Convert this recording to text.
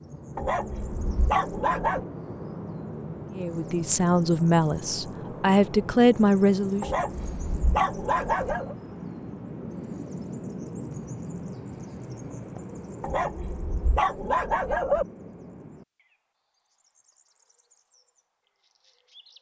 Here with these sounds of malice, I have declared my resolution.